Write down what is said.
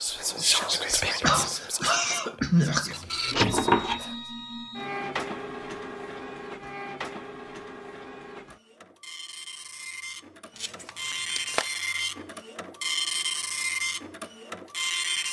(no speech)